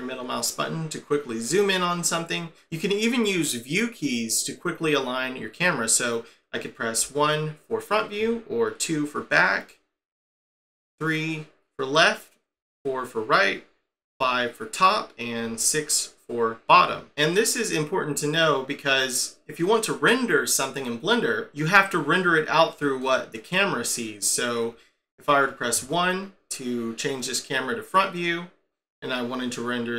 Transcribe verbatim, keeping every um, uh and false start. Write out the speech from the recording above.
middle mouse button to quickly zoom in on something. You can even use view keys to quickly align your camera. So I could press one for front view, or two for back, three for left, four for right, five for top, and six for bottom. And this is important to know because if you want to render something in Blender, you have to render it out through what the camera sees. So if I were to press one to change this camera to front view, and I wanted to render